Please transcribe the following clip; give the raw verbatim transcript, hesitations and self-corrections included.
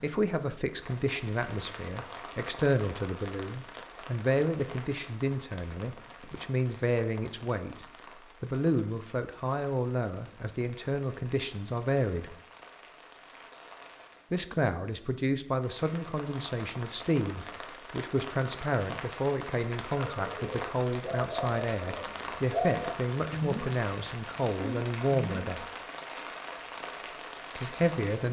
If we have a fixed conditioning atmosphere external to the balloon and vary the conditions internally, which means varying its weight, the balloon will float higher or lower as the internal conditions are varied. This cloud is produced by the sudden condensation of steam, which was transparent before it came in contact with the cold outside air, the effect being much more pronounced in cold than in warm weather. It is heavier than